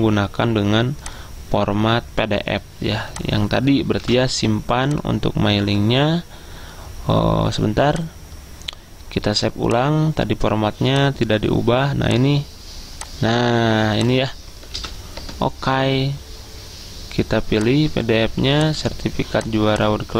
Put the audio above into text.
gunakan dengan format PDF ya. Yang tadi berarti ya simpan untuk mailingnya. Sebentar, kita save ulang. Tadi formatnya tidak diubah. Nah ini ya. Oke, kita pilih PDF nya sertifikat juara World Class.